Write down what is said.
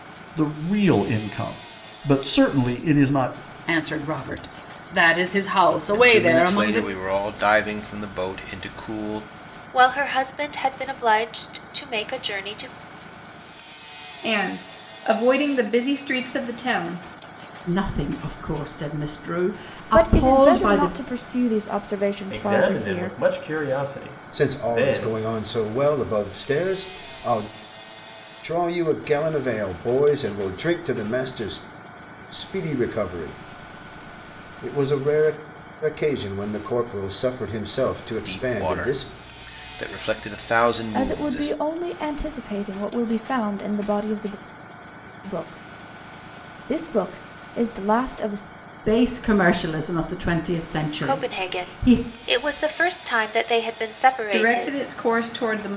the real income. But certainly it is not, answered Robert. That is his house, away there among the... 2 minutes later we were all diving from the boat into cool... While her husband had been obliged to make a journey to... And, avoiding the busy streets of the town... Nothing, of course, said Miss Drew. But it is better not to pursue these observations farther here. Examine them with much curiosity. Since all is going on so well above stairs, I'll draw you a gallon of ale, boys, and we'll drink to the master's speedy recovery. It was a rare occasion when the corporal suffered himself to expand in this... that reflected 1,000 moons. As it would be only anticipating what will be found in the body of the book. This book is the last of a base commercialism of the 20th century. Copenhagen. It was the first time that they had been separated. Directed its course toward the